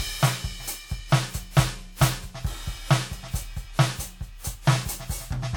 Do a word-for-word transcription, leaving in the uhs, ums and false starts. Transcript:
(no speech)